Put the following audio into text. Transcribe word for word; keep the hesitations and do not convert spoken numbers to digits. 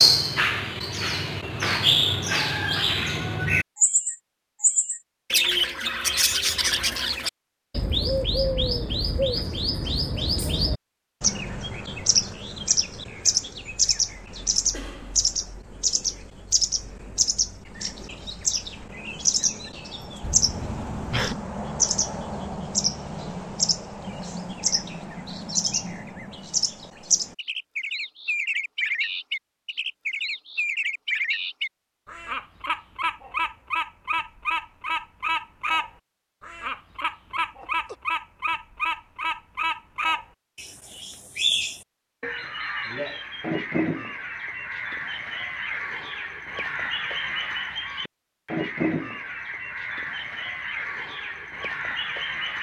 (no speech)